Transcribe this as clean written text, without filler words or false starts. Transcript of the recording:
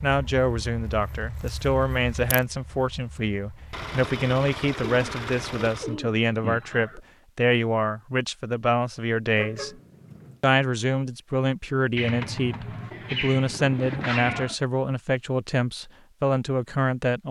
"Now, Joe," resumed the doctor, "there still remains a handsome fortune for you, and if we can only keep the rest of this with us until the end of our trip, there you are, rich for the balance of your days." The sky resumed its brilliant purity and its heat. The balloon ascended, and after several ineffectual attempts, fell into a current that,